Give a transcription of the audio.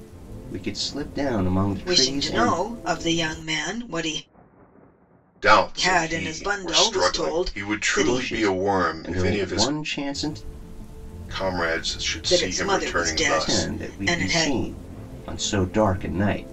We could slip down among the trees. Wishing to know of the young man what he had in his bundle, was told he would truly be a worm if any of his comrades should see him returning thus, and it had seen on so dark a night.